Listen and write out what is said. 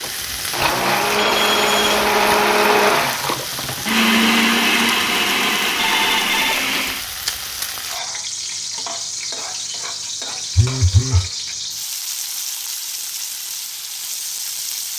(no speech)